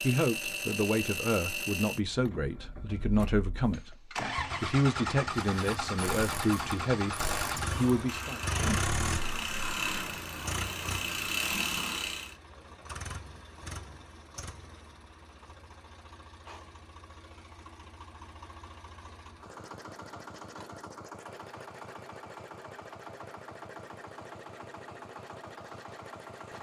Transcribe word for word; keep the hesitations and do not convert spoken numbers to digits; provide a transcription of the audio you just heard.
He hoped that the weight of Earth would not be so great that he could not overcome it. If he was detected in this and the Earth proved too heavy, he would be stopped.